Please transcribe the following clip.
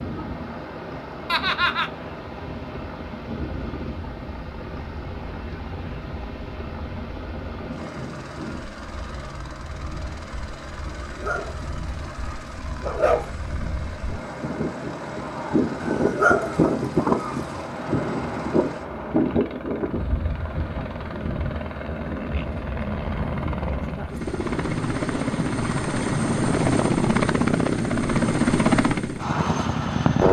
(no speech)